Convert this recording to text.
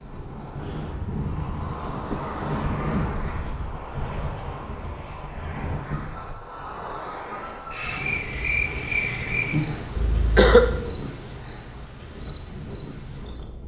(no speech)